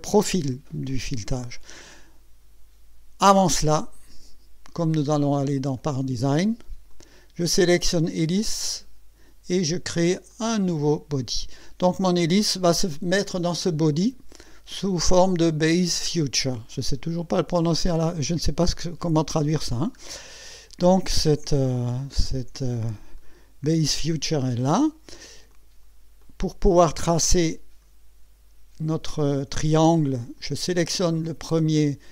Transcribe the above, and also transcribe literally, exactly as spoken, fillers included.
profil du filetage. Avant cela, comme nous allons aller dans Part Design, je sélectionne hélice et je crée un nouveau body. Donc mon hélice va se mettre dans ce body sous forme de base future. Je ne sais toujours pas le prononcer, à la, je ne sais pas ce que, comment traduire ça. Hein. Donc cette, euh, cette euh, base future est là. Pour pouvoir tracer notre triangle, je sélectionne le premier